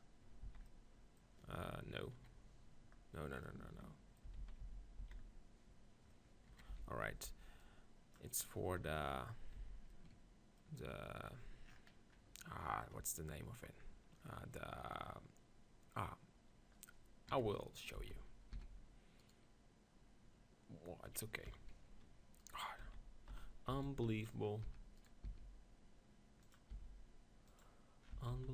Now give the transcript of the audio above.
No. All right, it's for the what's the name of it? I will show you. Well, it's okay. Unbelievable.